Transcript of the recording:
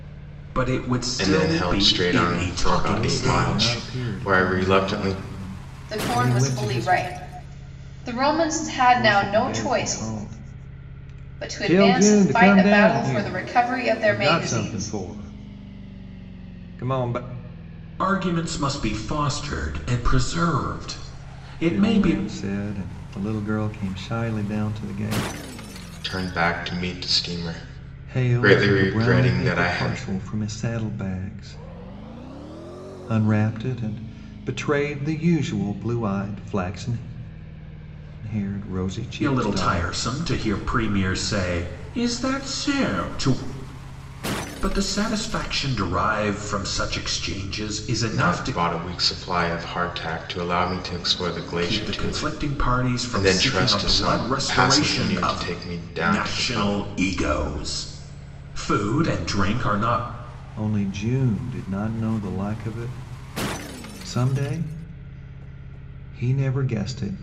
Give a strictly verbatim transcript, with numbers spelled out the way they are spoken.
But it would still and then held straight on for about eight miles, where I reluctantly... The Corn was fully right. The Romans had now no choice but to advance and fight a battle for the recovery of their magazines. Come on, but... Arguments must be fostered and preserved. It may be... said, and the little girl came shyly down to the gate. Turned back to meet the steamer. Hale greatly regretting that I had from his saddlebags, unwrapped it, and betrayed the usual blue-eyed, flaxen-haired, rosy-cheeked. A little tiresome to hear premiers say, "Is that so?" To, but the satisfaction derived from such exchanges is enough to bought a week's supply of hardtack to allow me to explore the glacier, keep the conflicting parties from and then trust to some restoration of to take me down national to the egos. Food and drink are not... Only June did not know the like of it. Someday, he never guessed it,